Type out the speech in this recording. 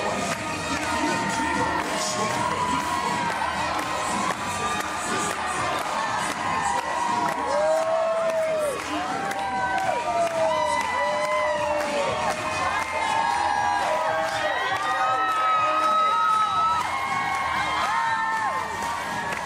(no speech)